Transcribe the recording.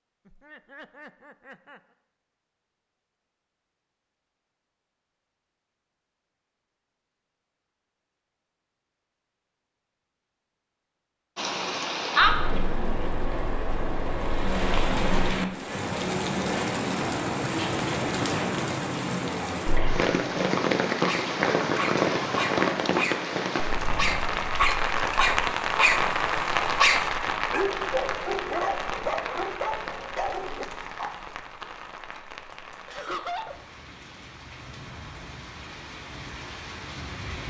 (no speech)